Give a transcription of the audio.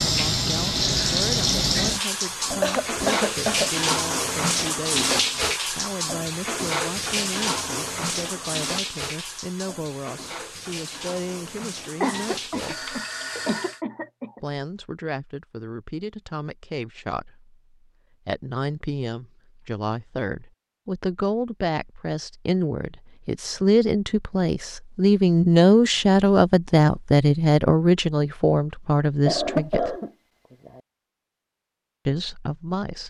dealt a third of the 100-ton deficit in 2 days, powered by Mr. Joaquin Anderson, discovered by a bartender in Novo Ross, who was studying chemistry in Nashville. Plans were drafted for the repeated atomic cave shot at 9 p.m., July 3rd. With the gold back pressed inward, it slid into place, leaving no shadow of a doubt that it had originally formed part of this trinket of mice.